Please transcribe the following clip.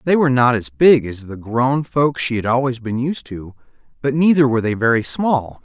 They were not as big as the grown folks she had always been used to, but neither were they very small.